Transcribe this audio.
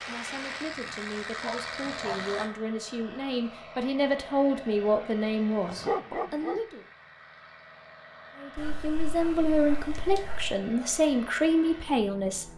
My son admitted to me that he was courting you under an assumed name, but he never told me what the name was. A little lady, you resemble her in complexion, the same creamy paleness.